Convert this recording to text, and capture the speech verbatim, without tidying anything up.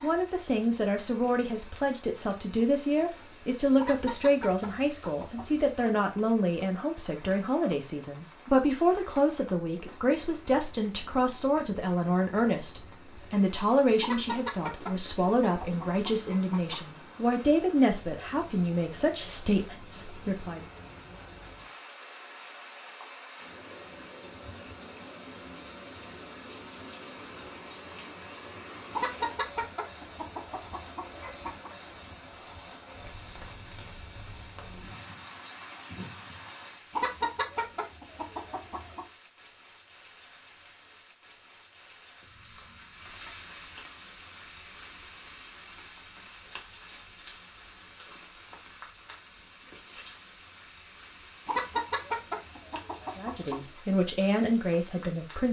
One of the things that our sorority has pledged itself to do this year is to look up the stray girls in high school and see that they're not lonely and homesick during holiday seasons. But before the close of the week, Grace was destined to cross swords with Eleanor and Ernest, and the toleration she had felt was swallowed up in righteous indignation. "Why, David Nesbitt, how can you make such statements?" replied in which Anne and Grace had been the